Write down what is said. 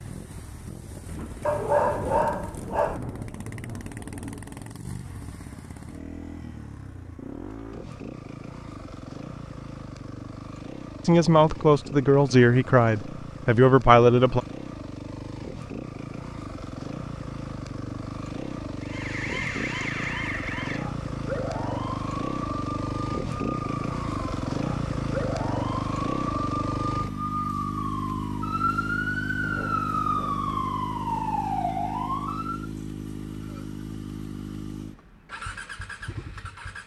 Placing his mouth close to the girl's ear, he cried, "Have you ever piloted a plane?"